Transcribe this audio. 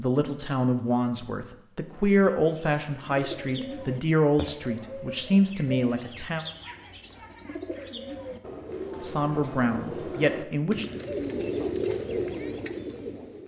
The little town of Wandsworth. The queer, old-fashioned high street, the dear old street, which seems to me like a town. Somber brown, yet in which